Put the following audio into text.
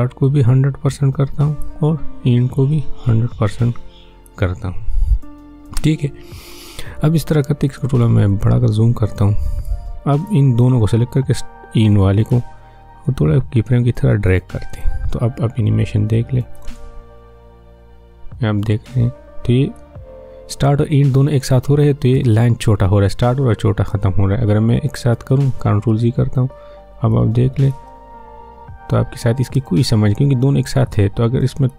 Start को भी 100% करता हूँ और एंड को भी 100% करता हूँ। ठीक है, अब इस तरह का टेक्स्ट कंट्रोलर मैं बड़ा का जूम करता हूँ। अब इन दोनों को सेलेक्ट करके इन वाले को थोड़ा की फ्रेम की तरह ड्रैग करते हैं। तो अब आप एनिमेशन देख लें, आप देख रहे हैं तो ये स्टार्ट और एंड दोनों एक साथ हो रहे हैं, तो ये लाइन छोटा हो रहा है, स्टार्ट हो रहा है, छोटा ख़त्म हो रहा है। अगर मैं एक साथ करूँ Ctrl+G करता हूँ, अब आप देख लें तो आपके साथ इसकी कोई समझ, क्योंकि दोनों एक साथ है। तो अगर इसमें